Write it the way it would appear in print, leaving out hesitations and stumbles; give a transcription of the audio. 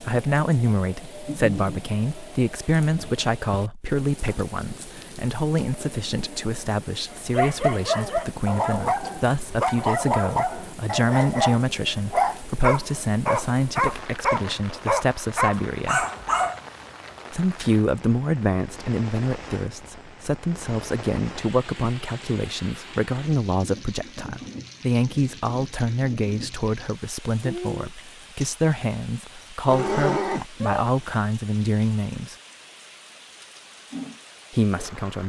I have now enumerated, said Barbicane, the experiments which I call purely paper ones, and wholly insufficient to establish serious relations with the Queen of the North. Thus, a few days ago, a German geometrician proposed to send a scientific expedition to the steppes of Siberia. Some few of the more advanced and inveterate theorists set themselves again to work upon calculations regarding the laws of projectile. The Yankees all turned their gaze toward her resplendent orb, kissed their hands, called her by all kinds of endearing names. He must encounter